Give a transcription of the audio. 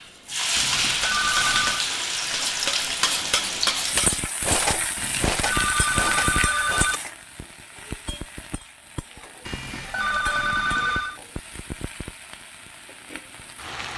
(no speech)